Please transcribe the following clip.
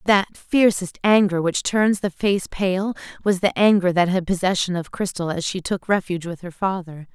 That fiercest anger which turns the face pale was the anger that had possession of Crystal as she took refuge with her father.